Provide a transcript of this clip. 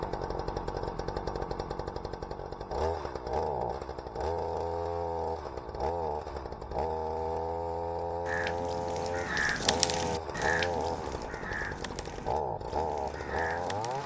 (no speech)